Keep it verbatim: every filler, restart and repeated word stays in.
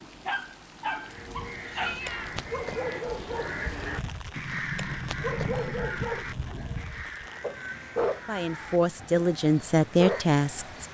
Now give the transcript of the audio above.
By enforced diligence at their tasks,